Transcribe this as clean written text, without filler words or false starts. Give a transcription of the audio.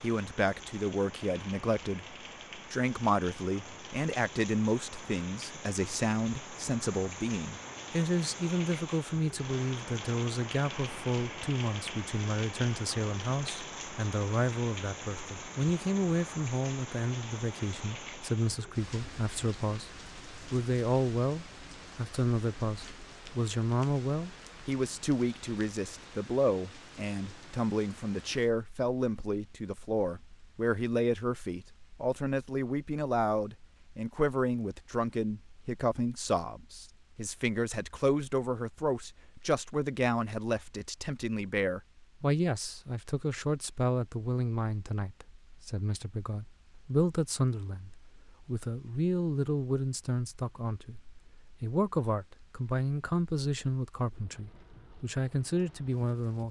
He went back to the work he had neglected, drank moderately, and acted in most things as a sound, sensible being. It is even difficult for me to believe that there was a gap of full 2 months between my return to Salem House and the arrival of that birthday. When you came away from home at the end of the vacation, said Mrs. Creakle, after a pause, were they all well? After another pause, was your mama well? He was too weak to resist the blow, and, tumbling from the chair, fell limply to the floor, where he lay at her feet, alternately weeping aloud and quivering with drunken, hiccoughing sobs. His fingers had closed over her throat, just where the gown had left it temptingly bare. "Why, yes, I've took a short spell at the Willing Mind tonight," said Mr. Piggott. "Built at Sunderland, with a real little wooden stern stuck onto it. A work of art, combining composition with carpentry, which I consider to be one of the most